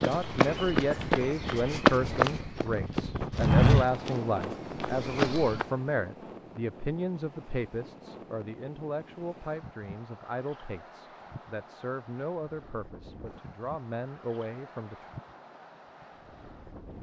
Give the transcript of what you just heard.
God never yet gave to any person, race, an everlasting life, as a reward for merit. The opinions of the papists are the intellectual pipe dreams of idle pates, that serve no other purpose but to draw men away from the